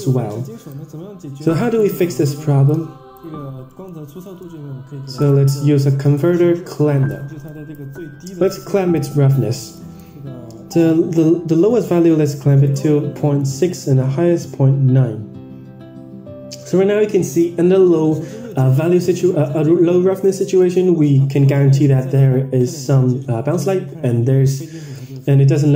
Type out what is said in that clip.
as well. So how do we fix this problem? So let's use a converter clamp. Let's clamp its roughness. The lowest value, let's clamp it to 0.6 and the highest 0.9. So right now you can see in the low low roughness situation, we can guarantee that there is some bounce light and it doesn't